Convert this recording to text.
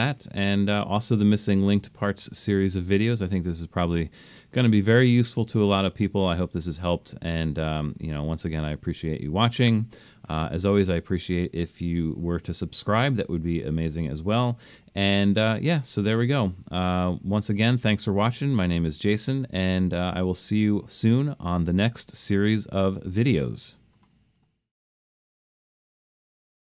that, and also the Missing Linked Parts series of videos. I think this is probably going to be very useful to a lot of people. I hope this has helped, and you know, once again, I appreciate you watching. As always, I appreciate if you were to subscribe. That would be amazing as well. And yeah, so there we go. Once again, thanks for watching. My name is Jason, and I will see you soon on the next series of videos.